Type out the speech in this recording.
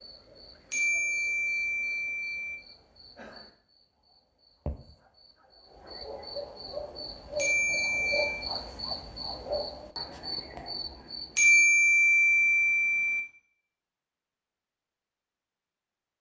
(no speech)